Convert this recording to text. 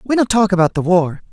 We don't talk about the war.